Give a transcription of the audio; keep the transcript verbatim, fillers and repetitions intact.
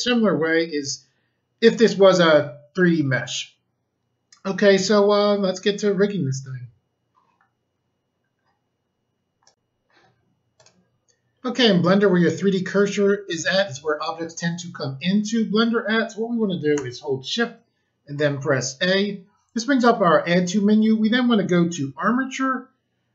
similar way is if this was a three D mesh. Okay, so uh, let's get to rigging this thing. Okay, in Blender, where your three D cursor is at is where objects tend to come into Blender at. So what we want to do is hold Shift and then press A. This brings up our Add To menu. We then want to go to Armature,